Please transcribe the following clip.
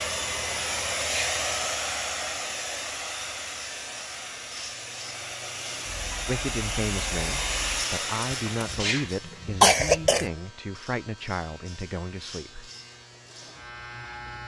Wicked and famous men, but I do not believe it is an easy thing to frighten a child into going to sleep.